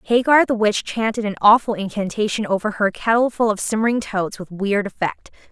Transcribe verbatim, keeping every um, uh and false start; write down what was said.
Hagar the witch chanted an awful incantation over her kettle full of simmering toads with weird effect.